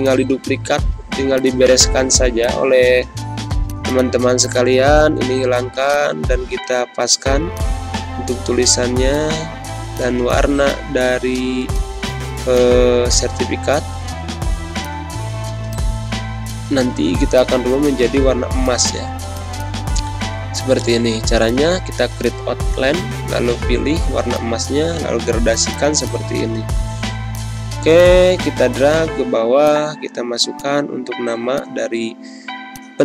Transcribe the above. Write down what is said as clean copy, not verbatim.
tinggal diduplikat, tinggal dibereskan saja oleh teman-teman sekalian. Ini hilangkan dan kita paskan untuk tulisannya dan warna dari sertifikat. Nanti kita akan rubah menjadi warna emas ya, seperti ini caranya. Kita create outline, lalu pilih warna emasnya, lalu gradasikan seperti ini. Oke, kita drag ke bawah, kita masukkan untuk nama dari